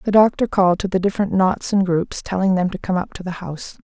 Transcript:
The doctor called to the different knots and groups, telling them to come up to the house.